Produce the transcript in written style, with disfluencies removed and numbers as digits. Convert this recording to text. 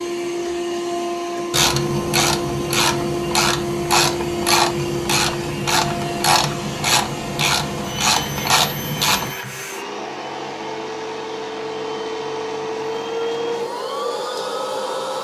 (no speech)